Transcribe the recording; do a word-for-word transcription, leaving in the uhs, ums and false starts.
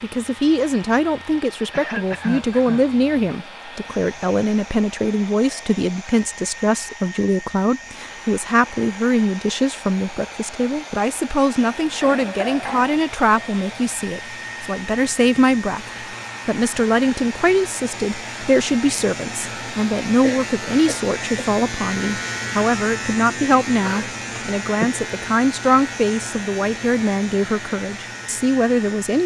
Because if he isn't, I don't think it's respectable for you to go and live near him, declared Ellen in a penetrating voice, to the intense distress of Julia Cloud, who was happily hurrying the dishes from the breakfast table. But I suppose nothing short of getting caught in a trap will make you see it, so I'd better save my breath. But Mister Luddington quite insisted there should be servants, and that no work of any sort should fall upon me. However, it could not be helped now, and a glance at the kind, strong face of the white-haired man gave her courage. See whether there was any